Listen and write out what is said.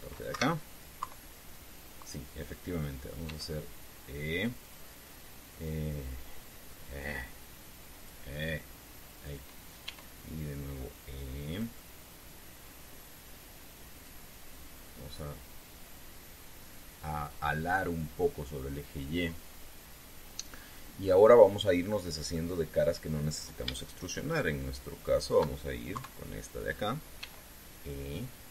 parte de acá. Sí, efectivamente, vamos a hacer ahí. Y de nuevo vamos a alar un poco sobre el eje Y. Y ahora vamos a irnos deshaciendo de caras que no necesitamos extrusionar. En nuestro caso vamos a ir con esta de acá.